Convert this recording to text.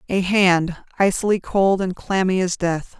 A hand, icily cold and clammy as death.